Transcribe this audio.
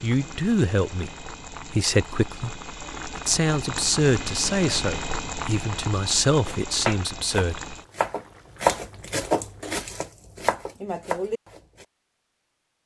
"You do help me," he said quickly. "It sounds absurd to say so. Even to myself it seems absurd."